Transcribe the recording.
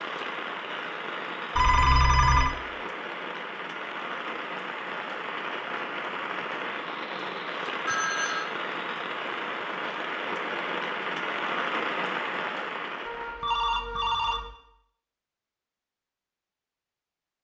(no speech)